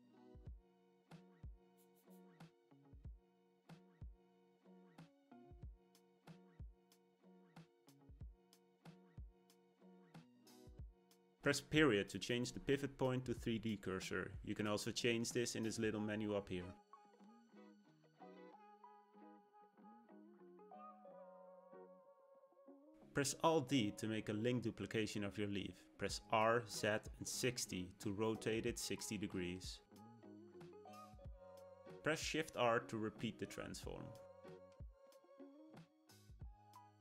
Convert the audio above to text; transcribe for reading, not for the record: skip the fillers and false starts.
Press period to change the pivot point to 3D cursor. You can also change this in this little menu up here. Press Alt-D to make a link duplication of your leaf. Press R, Z and 60 to rotate it 60 degrees. Press Shift R to repeat the transform.